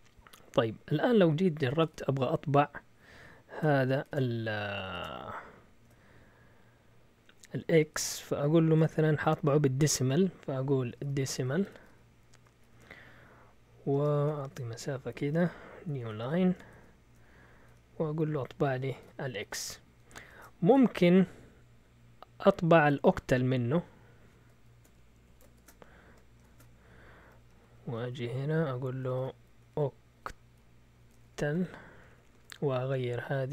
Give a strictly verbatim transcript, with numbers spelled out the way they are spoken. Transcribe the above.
طيب الآن لو جيت جربت أبغى أطبع هذا الإكس، فأقول له مثلا حاطبعه بالديسيمال، فأقول الديسيمال وأعطي مسافة كده نيو لاين وأقول له أطبع لي الإكس. ممكن أطبع الأوكتل منه وأجي هنا أقول له أوكتل وأغير هذه